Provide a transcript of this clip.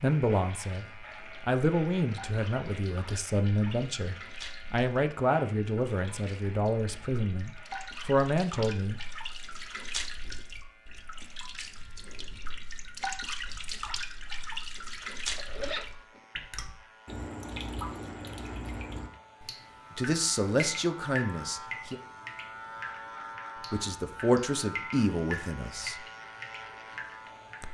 Then Balan said, I little weened to have met with you at this sudden adventure. I am right glad of your deliverance out of your dolorous imprisonment, for a man told me to this celestial kindness, which is the fortress of evil within us.